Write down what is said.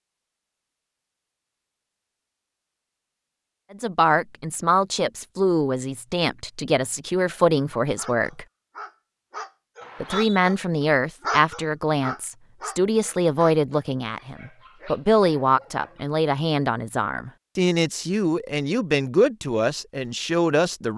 Threads of bark and small chips flew as he stamped to get a secure footing for his work. The three men from the earth, after a glance, studiously avoided looking at him, but Billy walked up and laid a hand on his arm. "Seeing it's you, and you've been good to us and showed us the